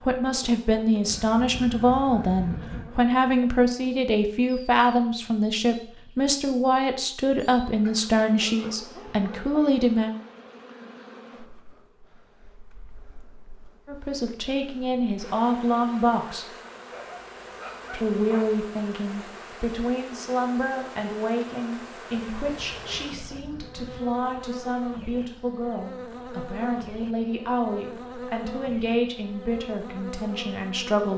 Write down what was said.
What must have been the astonishment of all, then, when, having proceeded a few fathoms from the ship, Mr. Wyatt stood up in the stern sheets and coolly demanded the purpose of taking in his oblong box. To weary thinking, between slumber and waking, in which she seemed to fly to some beautiful girl, apparently Lady Aoi, and to engage in bitter contention and struggle